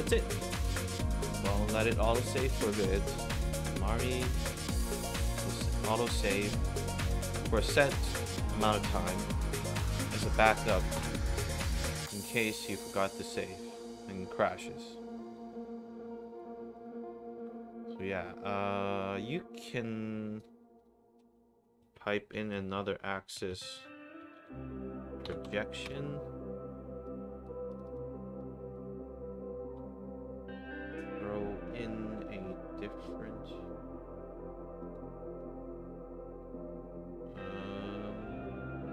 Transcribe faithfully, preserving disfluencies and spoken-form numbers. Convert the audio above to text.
Sit. Well, let it auto save for a bit. Mari. Auto save for a set amount of time as a backup in case you forgot to save and crashes. So yeah, uh, you can pipe in another axis projection. Throw in a different.